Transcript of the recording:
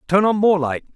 Turn on more light.